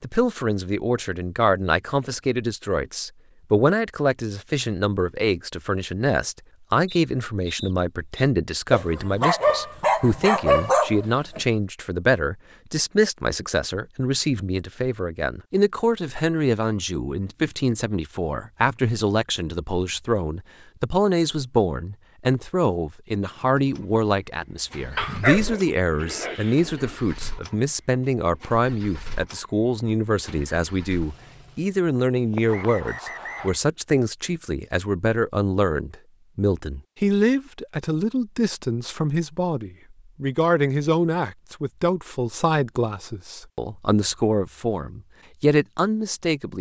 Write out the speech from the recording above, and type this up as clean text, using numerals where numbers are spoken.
The pilferings of the orchard and garden I confiscated as droits, but when I had collected a sufficient number of eggs to furnish a nest, I gave information of my pretended discovery to my mistress, who, thinking she had not changed for the better, dismissed my successor and received me into favour again. In the court of Henry of Anjou in 1574, after his election to the Polish throne, the Polonaise was born and throve in the hardy, warlike atmosphere. These are the errors, and these are the fruits of misspending our prime youth at the schools and universities as we do, either in learning mere words, or such things chiefly as were better unlearned. Milton. He lived at a little distance from his body, regarding his own acts with doubtful side-glasses. On the score of form, yet it unmistakably